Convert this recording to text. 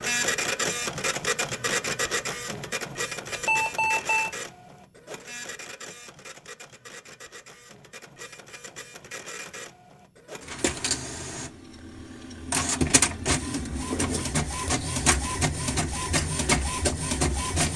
(no speech)